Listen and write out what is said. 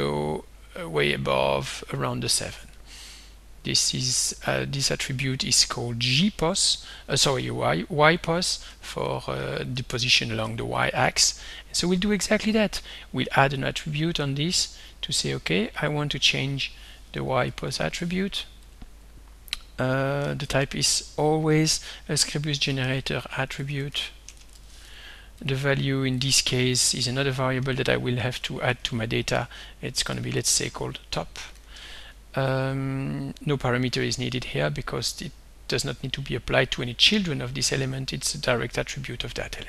So way above around the 7. This attribute is called ypos for the position along the y-axis. So we'll do exactly that. We'll add an attribute on this to say, okay, I want to change the ypos attribute. The type is always a Screbus generator attribute. The value in this case is another variable that I will have to add to my data. It's going to be, let's say, called top. No parameter is needed here because it does not need to be applied to any children of this element. It's a direct attribute of that element.